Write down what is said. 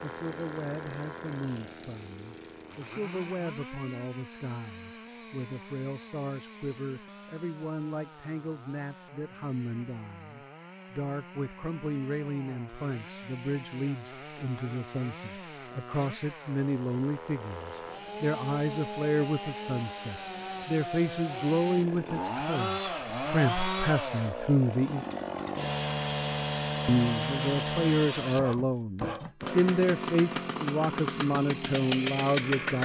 The silver web has the moon spun, the silver web upon all the sky, Where the frail stars quiver, every one like tangled gnats that hum and die. Dark with crumbling railing and planks the bridge leads into the sunset. Across it many lonely figures, their eyes aflare with the sunset, their faces glowing with its colors, tramp passing through the The players are alone. In their faith's raucous monotone, loud with